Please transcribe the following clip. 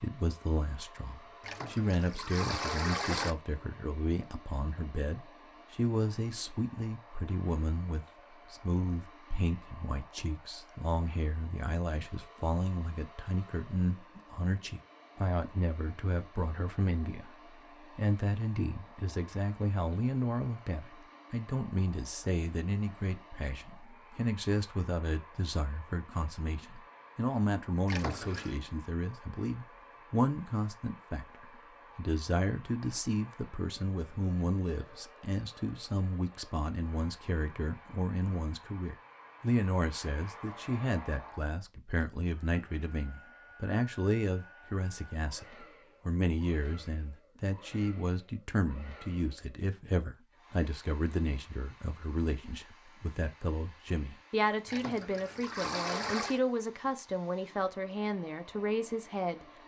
It was the last straw. She ran upstairs, arranged herself decoratively upon her bed. She was a sweetly pretty woman with smooth pink and white cheeks, long hair, the eyelashes falling like a tiny curtain on her cheek. I ought never to have brought her from India. And that, indeed, is exactly how Leonora looked at it. I don't mean to say that any great passion can exist without a desire for consummation. In all matrimonial associations there is, I believe, one constant factor, a desire to deceive the person with whom one lives as to some weak spot in one's character or in one's career. Leonora says that she had that flask, apparently of nitrate of amyl, but actually of prussic acid, for many years, and that she was determined to use it if ever I discovered the nature of her relationship with that fellow Jimmy. The attitude had been a frequent one, and Tito was accustomed, when he felt her hand there, to raise his head,